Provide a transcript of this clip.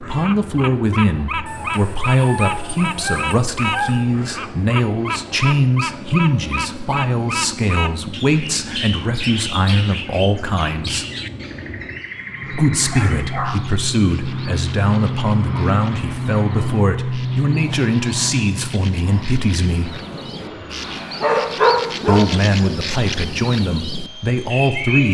Upon the floor within were piled up heaps of rusty keys, nails, chains, hinges, files, scales, weights, and refuse iron of all kinds. "Good spirit," he pursued, as down upon the ground he fell before it, "your nature intercedes for me and pities me." The old man with the pipe had joined them. They all three